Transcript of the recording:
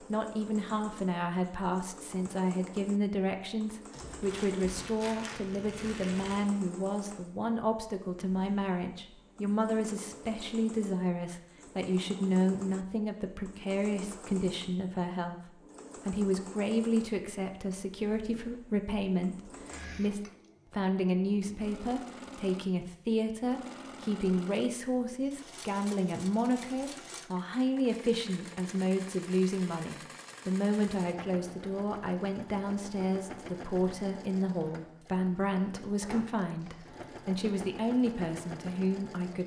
Not even half an hour had passed since I had given the directions which would restore to liberty the man who was the one obstacle to my marriage. Your mother is especially desirous that you should know nothing of the precarious condition of her health, and he was gravely to accept as security for repayment, founding a newspaper, taking a theatre, keeping racehorses, gambling at Monaco, are highly efficient as modes of losing money. The moment I had closed the door, I went downstairs to the porter in the hall. Van Brandt was confined, and she was the only person to whom I could